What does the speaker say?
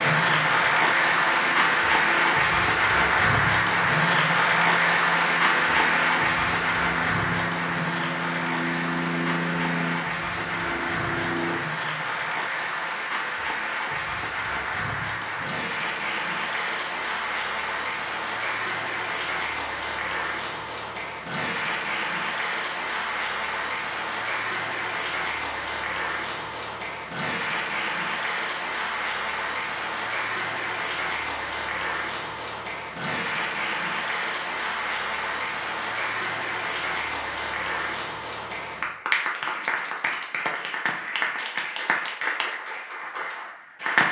(no speech)